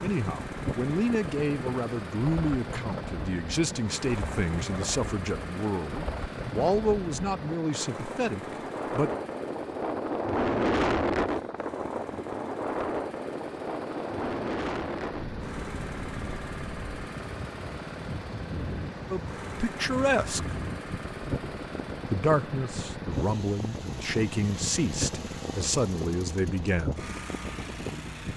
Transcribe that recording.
Anyhow, when Lena gave a rather gloomy account of the existing state of things in the suffragette world, Waldo was not merely sympathetic, but picturesque. The darkness, the rumbling, and the shaking ceased as suddenly as they began.